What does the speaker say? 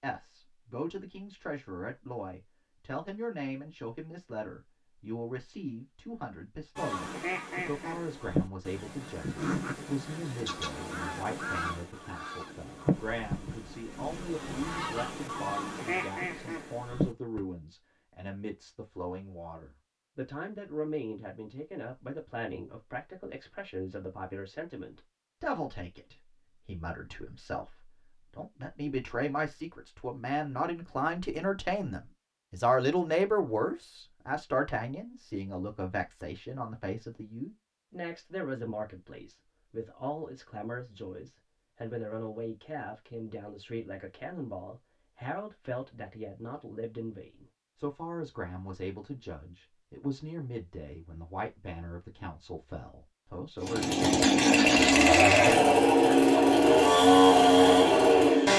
S. Go to the king's treasurer at Blois, tell him your name, and show him this letter. You will receive 200 pistoles. So far as Graham was able to judge, it was near midday when the white banner of the castle fell. Graham could see only a few neglected bodies in gaps and corners of the ruins, and amidst the flowing water. The time that remained had been taken up by the planning of practical expressions of the popular sentiment. "Devil take it," he muttered to himself. "Don't let me betray my secrets to a man not inclined to entertain them." "Is our little neighbor worse?" asked D'Artagnan, seeing a look of vexation on the face of the youth. Next there was the marketplace, with all its clamorous joys, and when the runaway calf came down the street like a cannonball, Harold felt that he had not lived in vain. So far as Graham was able to judge, it was near midday when the white banner of the council fell. So